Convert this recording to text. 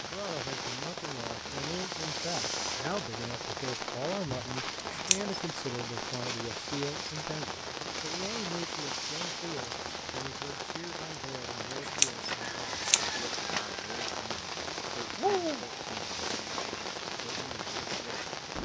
Well, if I can muffin that, it is in fact now big enough to cook all our mutton and a considerable quantity of veal and bacon. So we only need to exchange veal, then we put seared unboiled and rolled veal on top. Wow, very yummy. So can you Woo! cook some bacon on top of the chicken? Is that what you're saying?